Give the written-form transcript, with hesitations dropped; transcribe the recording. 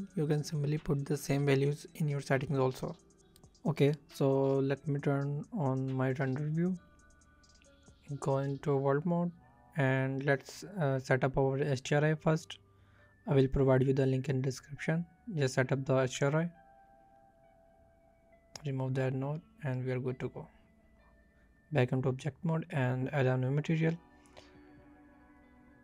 you can simply put the same values in your settings also. Okay, so let me turn on my render view, go into world mode, and let's set up our HDRI first. I will provide you the link in description. Just set up the HDRI, remove that node, and we are good to go. Back into object mode and add a new material.